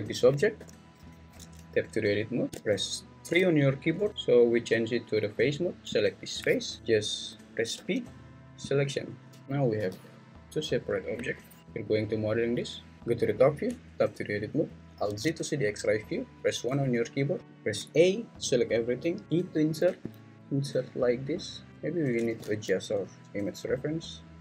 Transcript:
this object, tap to the edit mode, press 3 on your keyboard, so we change it to the face mode. Select this face, just press P, selection. Now we have 2 separate objects. We're going to modeling this. Go to the top view, tap to the edit mode, Alt Z to see the X-ray view, press 1 on your keyboard, press A, select everything, E to insert like this. Maybe we need to adjust our image reference.